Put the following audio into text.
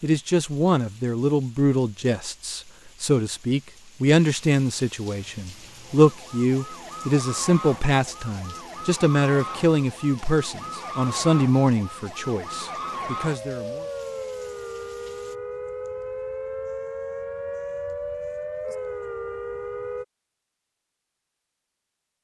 It is just one of their little brutal jests, so to speak. We understand the situation. Look, you, it is a simple pastime, just a matter of killing a few persons on a Sunday morning for choice, because there are more...